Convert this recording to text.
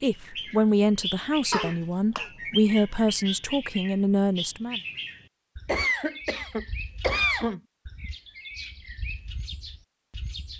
if, when we enter the house of anyone, we hear persons talking in an earnest manner.